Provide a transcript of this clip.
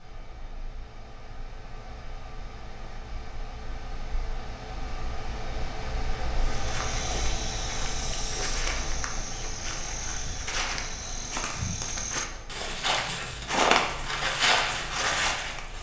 (no speech)